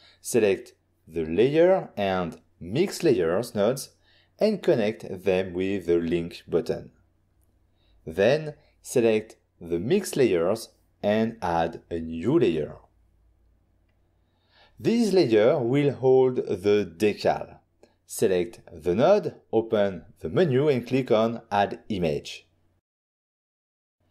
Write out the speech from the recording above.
Select the Layer and Mix Layers nodes and connect them with the Link button. Then select the Mix Layers and add a new layer. This layer will hold the decal. Select the node, open the menu and click on Add Image.